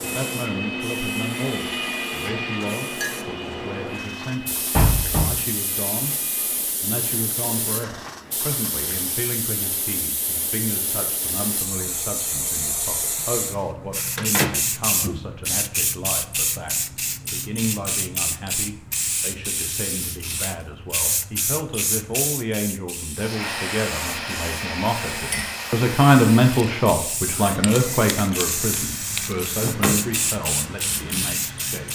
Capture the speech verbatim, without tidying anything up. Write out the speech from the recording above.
That moment, Philip had known all. Where she was, where he had sent her. Why she was gone, and that she was gone forever. Presently, in feeling for his keys, his fingers touched an unfamiliar substance in his pocket. Oh God, what end had come of such an abject life as that? Beginning by being unhappy, they should descend to being bad as well. He felt as if all the angels and devils together must be making a mock of him. It was a kind of mental shock which, like an earthquake under a prison, burst open every cell and let the inmates escape.